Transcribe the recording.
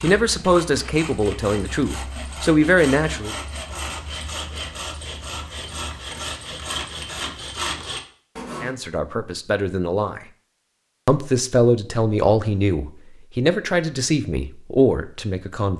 He never supposed us capable of telling the truth, so we very naturally... answered our purpose better than a lie. Pumped this fellow to tell me all he knew. He never tried to deceive me, or to make a convert.